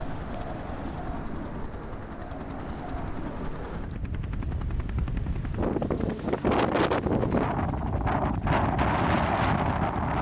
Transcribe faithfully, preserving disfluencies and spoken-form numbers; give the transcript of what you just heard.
(no speech)